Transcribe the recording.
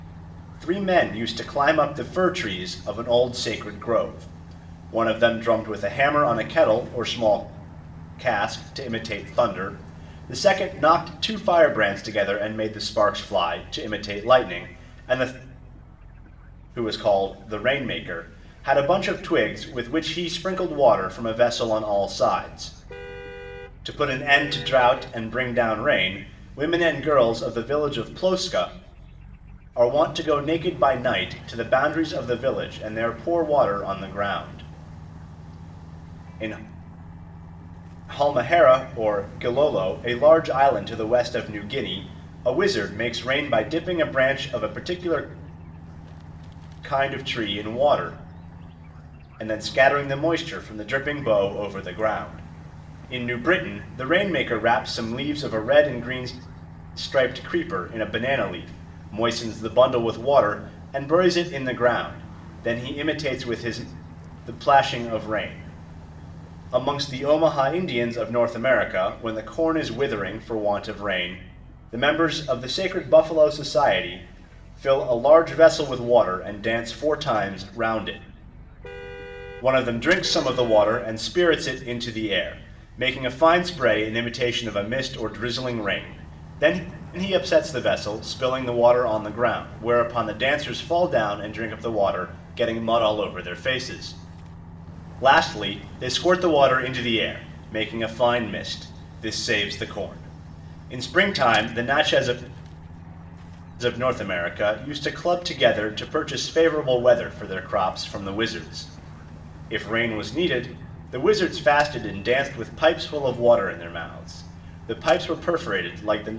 3 men used to climb up the fir trees of an old sacred grove. One of them drummed with a hammer on a kettle or small cask to imitate thunder. The second knocked 2 firebrands together and made the sparks fly to imitate lightning, and the who was called the Rainmaker, had a bunch of twigs with which he sprinkled water from a vessel on all sides. To put an end to drought and bring down rain, women and girls of the village of Ploska are wont to go naked by night to the boundaries of the village and there pour water on the ground. In Halmahera, or Gilolo, a large island to the west of New Guinea, a wizard makes rain by dipping a branch of a particular kind of tree in water, and then scattering the moisture from the dripping bough over the ground. In New Britain, the Rainmaker wraps some leaves of a red and green striped creeper in a banana leaf, moistens the bundle with water, and buries it in the ground. Then he imitates with the plashing of rain. Amongst the Omaha Indians of North America, when the corn is withering for want of rain, the members of the Sacred Buffalo Society fill a large vessel with water and dance 4 times round it. One of them drinks some of the water and spirits it into the air, making a fine spray in imitation of a mist or drizzling rain. Then he upsets the vessel, spilling the water on the ground, whereupon the dancers fall down and drink up the water, getting mud all over their faces. Lastly, they squirt the water into the air, making a fine mist. This saves the corn. In springtime, the Natchez of North America used to club together to purchase favorable weather for their crops from the wizards. If rain was needed, the wizards fasted and danced with pipes full of water in their mouths. The pipes were perforated like the